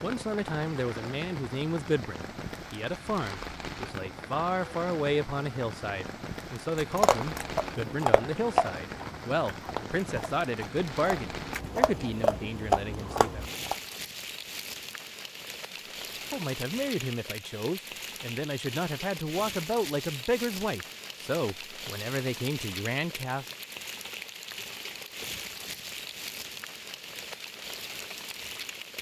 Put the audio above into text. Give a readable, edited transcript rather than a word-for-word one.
Once on a time, there was a man whose name was Gudbrand. He had a farm, which lay far, far away upon a hillside, and so they called him Gudbrand on the Hillside. Well, the princess thought it a good bargain. There could be no danger in letting him see them. I might have married him if I chose, and then I should not have had to walk about like a beggar's wife. So, whenever they came to Grand Castle,